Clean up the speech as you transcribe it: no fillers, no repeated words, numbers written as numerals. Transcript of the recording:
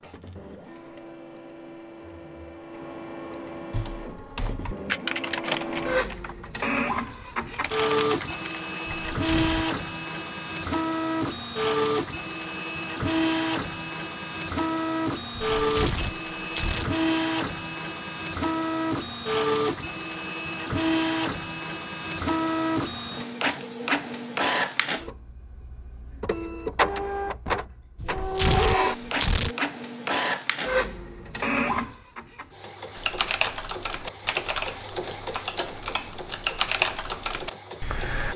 (no speech)